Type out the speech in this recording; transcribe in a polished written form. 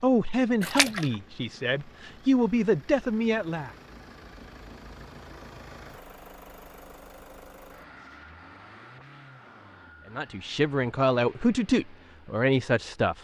"Oh, heaven help me," she said. "You will be the death of me at last." And not to shiver and call out "hoot toot toot" or any such stuff.